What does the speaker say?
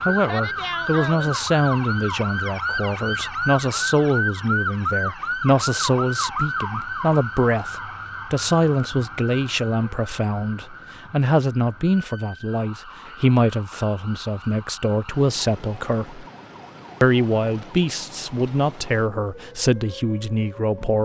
However, there was not a sound in the Jondrette quarters, not a soul was moving there, not a soul speaking, not a breath. The silence was glacial and profound, and had it not been for that light, he might have thought himself next door to a sepulchre. "Very wild beasts would not tear her," said the huge negro porter.